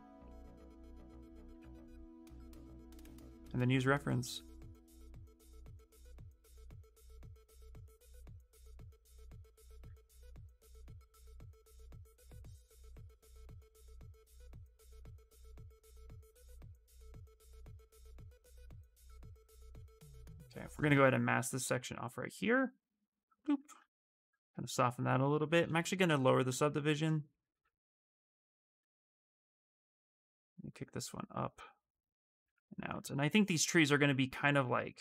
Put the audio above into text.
And then use reference. Okay, if we're going to go ahead and mask this section off right here, boop, kind of soften that a little bit. I'm actually going to lower the subdivision. Let me kick this one up and out. And I think these trees are going to be kind of like